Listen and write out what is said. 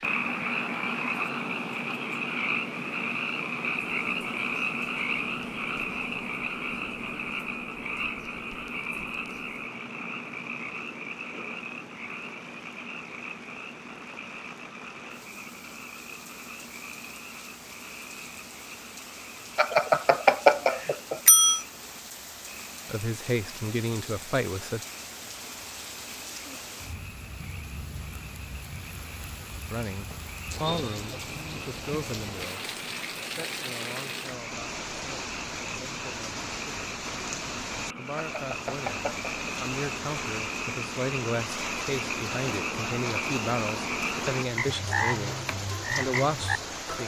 Of his haste from getting into a fight with such running. Small room with doors in the middle, set in a long shallow box. The bar across one end, a mere counter with a sliding glass case behind it containing a few bottles having ambitious labels, and a watch